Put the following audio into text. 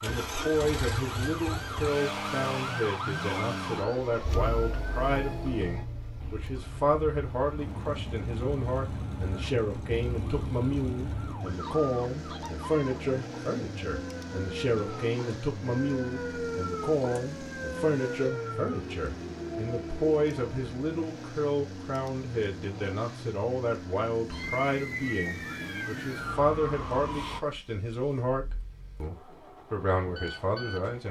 and the poise of his little curl-bound head is enough with all that wild pride of being, which his father had hardly crushed in his own heart. And the sheriff came and took my mule, and the corn, and furniture, and the sheriff came and took my mule, and the corn, and furniture. In the poise of his little curl-crowned head did there not sit all that wild pride of being, which his father had hardly crushed in his own heart. For brown were his father's eyes,